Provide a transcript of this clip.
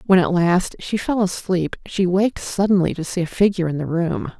When at last she fell asleep, she waked suddenly to see a figure in the room.